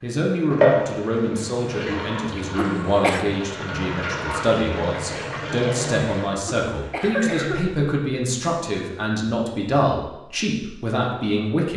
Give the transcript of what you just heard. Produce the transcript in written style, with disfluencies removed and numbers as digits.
His only reply to the Roman soldier who entered his room while engaged in geometrical study was, "Don't step on my circle." Hint that paper could be instructive and not be dull, cheap without being wicked.